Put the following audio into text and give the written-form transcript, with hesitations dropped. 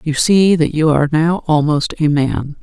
You see that you are now almost a man.